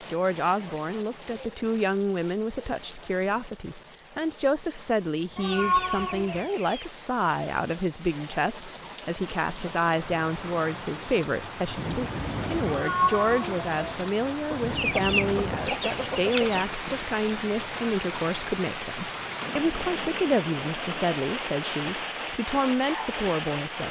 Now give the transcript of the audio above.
George Osborne looked at the two young women with a touched curiosity, and Joseph Sedley heaved something very like a sigh out of his big chest as he cast his eyes down towards his favourite Hessian boot. In a word, George was as familiar with the family as such daily acts of kindness and intercourse could make him. "It was quite wicked of you, Mr. Sedley," said she, "to torment the poor boy so.